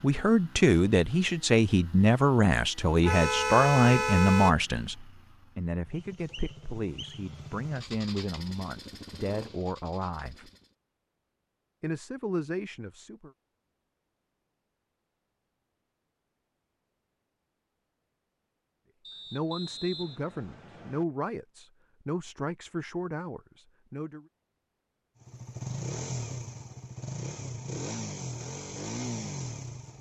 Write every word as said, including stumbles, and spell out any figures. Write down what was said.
We heard, too, that he should say he'd never rest till he had Starlight and the Marstons, and that if he could get picked police, he'd bring us in within a month, dead or alive. In a civilization of super... no unstable government, no riots, no strikes for short hours, no...